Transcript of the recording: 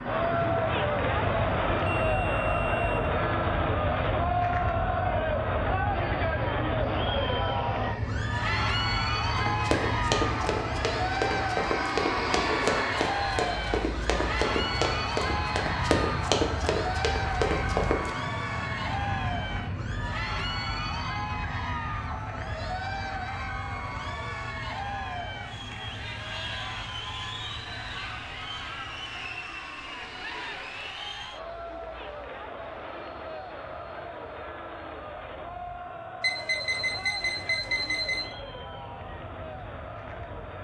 (no speech)